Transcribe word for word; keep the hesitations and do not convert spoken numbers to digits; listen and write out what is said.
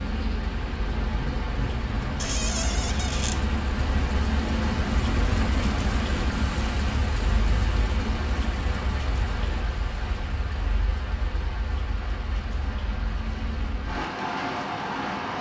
(no speech)